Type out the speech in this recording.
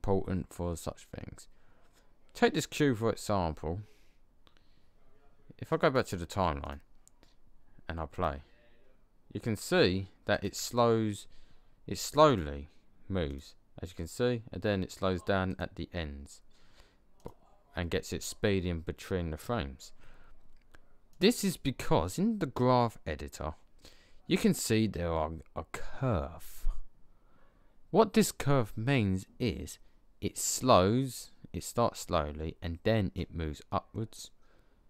potent for such things. Take this cube for example. If I go back to the timeline and I play, you can see that it slowly moves, as you can see, and then it slows down at the ends and gets its speed in between the frames. This is because in the graph editor you can see there are a curve. What this curve means is it slows, it starts slowly and then it moves upwards,